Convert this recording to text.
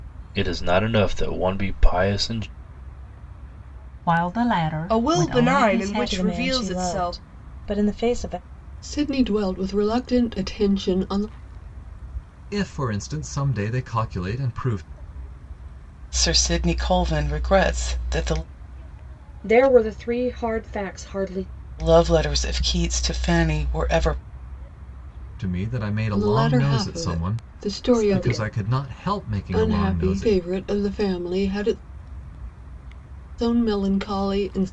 It is not enough that one be pious and while the latter, a will benign in which reveals itself, but in the face of it, Sidney dwelt with reluctant attention on the... If, for instance, some day they calculate and prove... Sir Sidney Colvin regrets that the... There were the 3 hard facts hardly... Love letters of Keats to Fanny were ever... To me that I made a long nose at someone, the story because I could not help making a long nose. Unhappy favorite of the family had its own melancholy and